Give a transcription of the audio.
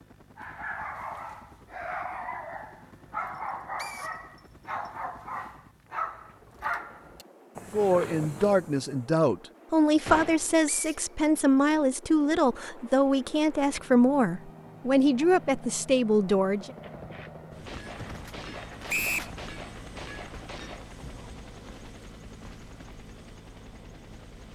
For in darkness and doubt. Only Father says 6 pence a mile is too little, though we can't ask for more. When he drew up at the stable door,